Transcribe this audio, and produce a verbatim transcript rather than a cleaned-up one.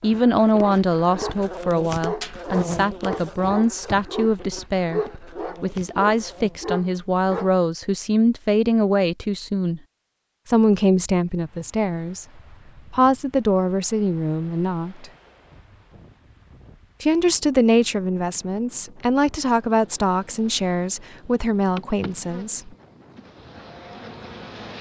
Even Onawandah lost hope for a while, and sat like a bronze statue of despair, with his eyes fixed on his wild rose, who seemed fading away too soon. Someone came stamping up the stairs, paused at the door of her sitting room, and knocked. She understood the nature of investments and liked to talk about stocks and shares with her male acquaintances.